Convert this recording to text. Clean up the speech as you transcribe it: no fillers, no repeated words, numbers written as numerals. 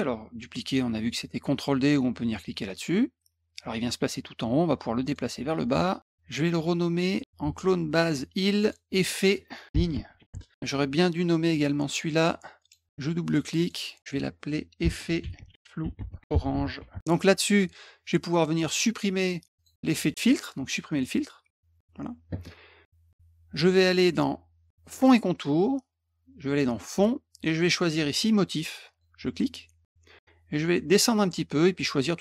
Alors, dupliquer, on a vu que c'était CTRL-D où on peut venir cliquer là-dessus. Alors, il vient se placer tout en haut, on va pouvoir le déplacer vers le bas. Je vais le renommer en clone base il effet ligne. J'aurais bien dû nommer également celui-là. Je double-clique, je vais l'appeler effet flou orange. Donc là-dessus, je vais pouvoir venir supprimer l'effet de filtre, donc supprimer le filtre. Voilà. Je vais aller dans fond et contour, je vais aller dans fond, et je vais choisir ici motif. Je clique, et je vais descendre un petit peu, et puis choisir